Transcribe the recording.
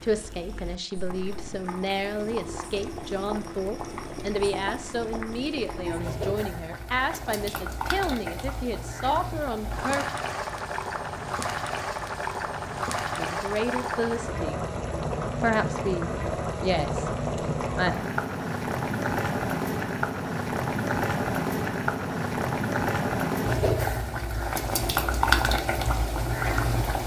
to escape, and as she believed so narrowly escaped John Thorpe, and to be asked so immediately on his joining her, asked by Mr. Tilney as if he had sought her on purpose. With greater felicity. Perhaps yes, I have.